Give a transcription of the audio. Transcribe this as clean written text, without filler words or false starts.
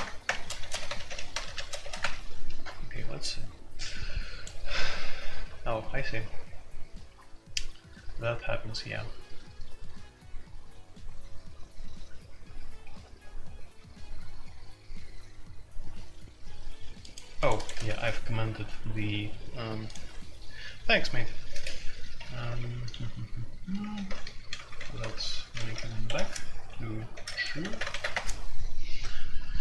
Okay, let's see. Oh, I see. That happens, yeah. Oh, yeah, I've commented the... Thanks, mate. Let's make it back to true.